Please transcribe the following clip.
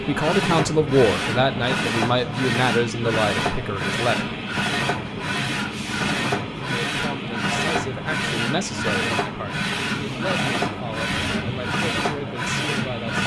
We called a council of war for that night that we might view matters in the light of Pickering's letter. We had prompt and decisive action necessary on our part. It led me to call it, and my purpose had been sealed by that